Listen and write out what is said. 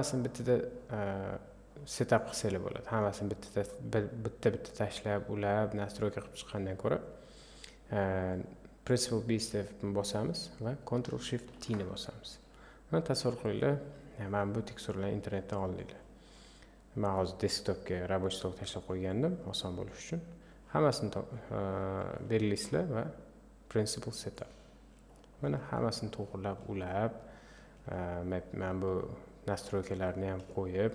Hamasini bittada setup qilsanglar bo'ladi. Hammasini bitta tashlab, ulab, nastroyka qilib chiqqandan ko'ra Principal Beast deb bosamiz va Ctrl Shift T ni bosamiz. Mana tasavvur qilinglar, men bu teksturlarni internetdan oldinglar. Men hozir desktopga rабочий stol tashlab qo'ygandim, oson bo'lish uchun. Hammasini belgilaysizlar va Principal Setup. Mana hammasini to'g'rilab, ulab, men bu nastroykalarni ham qo'yib,